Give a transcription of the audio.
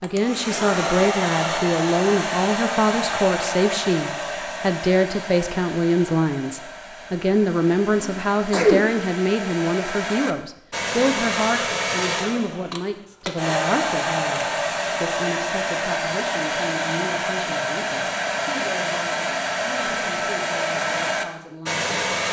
Again she saw the brave lad who, alone of all her father's court save she, had dared to face Count William's lions. Again the remembrance of how his daring had made him one of her heroes filled her heart, and a dream of what might to the Lord Arthur hold. This unexpected proposition claimed the attention of Rufus.